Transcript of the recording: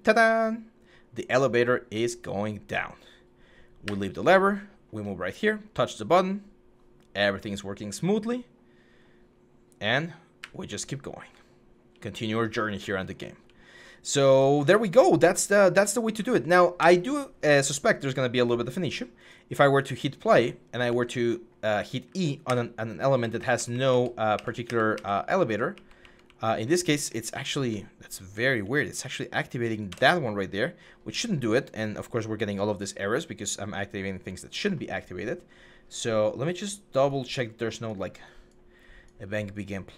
Ta-da! The elevator is going down. We leave the lever, we move right here, touch the button, everything is working smoothly, and we just keep going. Continue our journey here on the game. So there we go. That's the way to do it. Now I do suspect there's going to be a little bit of an issue. If I were to hit play and I were to hit E on an element that has no particular elevator, in this case it's actually, that's very weird. It's actually activating that one right there, which shouldn't do it. And of course we're getting all of these errors because I'm activating things that shouldn't be activated. So let me just double check that there's no like event begin